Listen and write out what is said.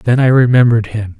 Then I remembered him.